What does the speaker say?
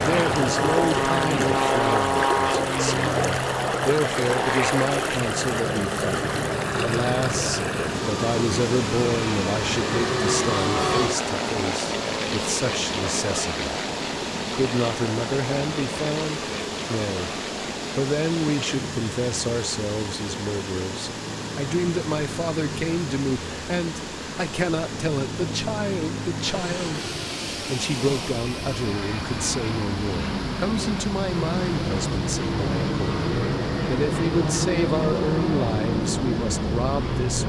There is no kind of flowers, etc. Therefore, it is not consolably found. Alas, if I was ever born that I should make to stand face to face with such necessity. Could not another hand be found? No, for then we should confess ourselves as murderers. I dreamed that my father came to me, and I cannot tell it, the child. And she broke down utterly and could say no more. Comes into my mind, husband, said my uncle, that if we would save our own lives, we must rob this